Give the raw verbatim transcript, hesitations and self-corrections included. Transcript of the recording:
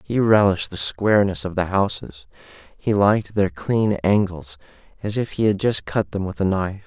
He relished the squareness of the houses. He liked their clean angles, as if he had just cut them with a knife.